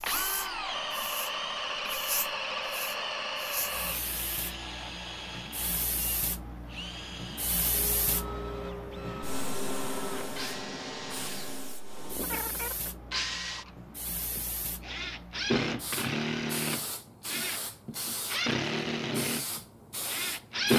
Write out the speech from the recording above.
(no speech)